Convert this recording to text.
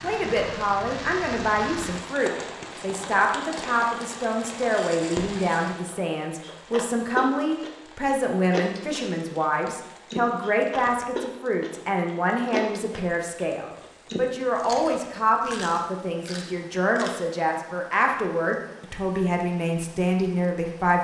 Wait a bit, Polly. I'm going to buy you some fruit. They stopped at the top of the stone stairway leading down to the sands, where some comely peasant women, fishermen's wives, held great baskets of fruits, and in one hand was a pair of scales. But you are always copying off the things into your journal, said Jasper. Afterward, Toby had remained standing nearly 5